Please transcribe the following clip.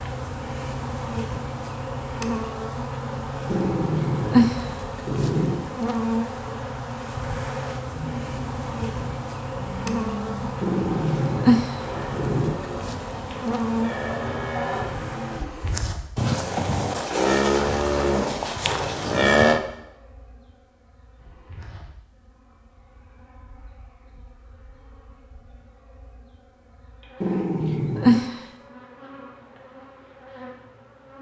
(no speech)